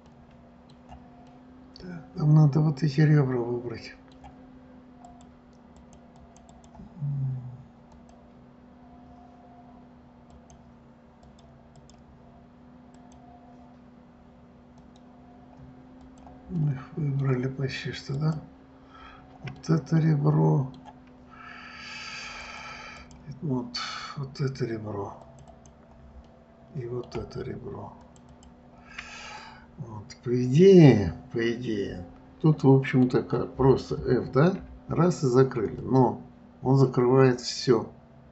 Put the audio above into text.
Нам надо вот эти ребра выбрать. Мы их выбрали почти что, да? Вот это ребро. Вот это ребро. И вот это ребро. Вот. По идее, тут, в общем-то, как просто F, да? Раз и закрыли. Но он закрывает все.